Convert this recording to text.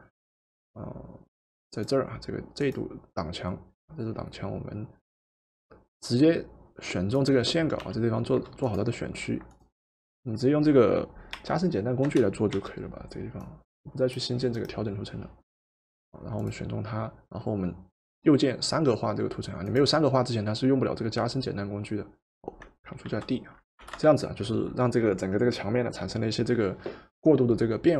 在这儿啊，这堵挡墙我们直接选中这个线稿啊，这地方做好它的选区，你直接用这个加深简单工具来做就可以了吧？这个地方不再去新建这个调整图层了。然后我们选中它，然后我们右键三格化这个图层啊，你没有三格化之前它是用不了这个加深简单工具的。Ctrl+D 啊，这样子啊，就是让这个整个这个墙面呢产生了一些这个过渡的这个变